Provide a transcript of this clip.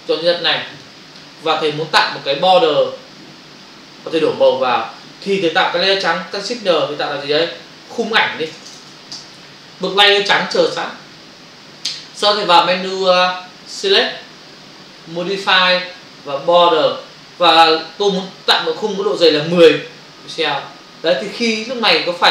cho nhân vật này, và thầy muốn tạo một cái border và thầy đổ màu vào, thì thầy tạo cái layer trắng, transition thì tạo là gì đấy, khung ảnh đi, một layer trắng chờ sẵn. Sau thầy vào menu select, modify và border, và tôi muốn tạo một khung có độ dày là 10 pixel. Đấy thì khi lúc này có phải